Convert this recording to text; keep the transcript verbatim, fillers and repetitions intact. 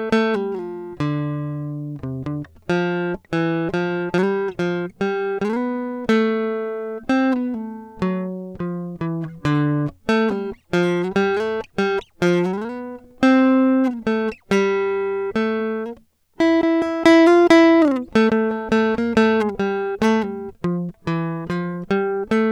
(no speech)